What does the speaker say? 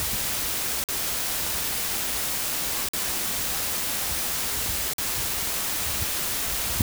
(no speech)